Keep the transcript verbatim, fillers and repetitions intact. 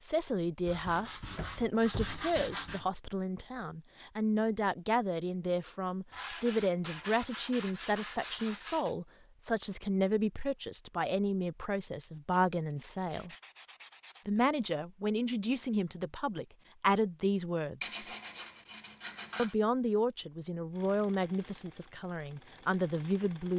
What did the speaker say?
Cecily Deerhart sent most of hers to the hospital in town, and no doubt gathered in therefrom dividends of gratitude and satisfaction of soul, such as can never be purchased by any mere process of bargain and sale. The manager, when introducing him to the public, added these words. Beyond the orchard was in a royal magnificence of colouring, under the vivid blue